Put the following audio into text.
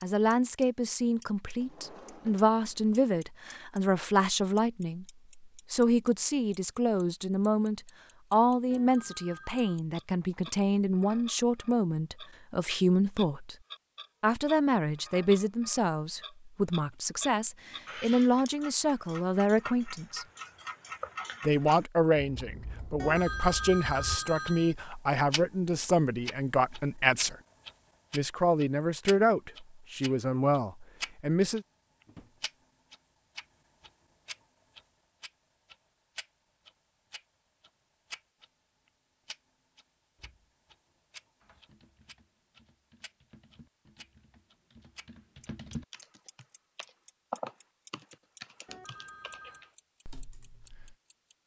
as the landscape is seen complete and vast and vivid under a flash of lightning, so he could see disclosed in a moment all the immensity of pain that can be contained in one short moment of human thought. After their marriage they busied themselves, with marked success, in enlarging the circle of their acquaintance. They want arranging, but when a question has struck me, I have written to somebody and got an answer. Miss Crawley never stirred out. She was unwell, and Mrs.